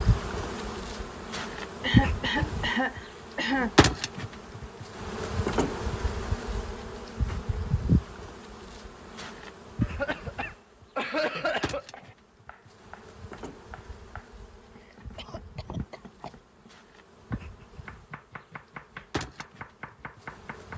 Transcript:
(no speech)